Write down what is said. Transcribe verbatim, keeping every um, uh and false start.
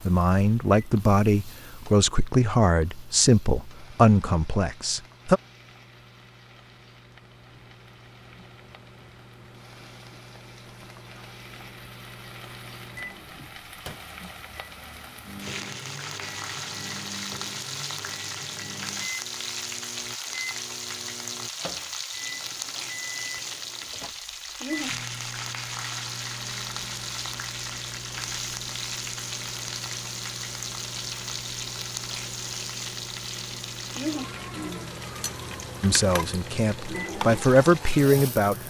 The mind, like the body, grows quickly hard, simple, uncomplex. Themselves in camp by forever peering about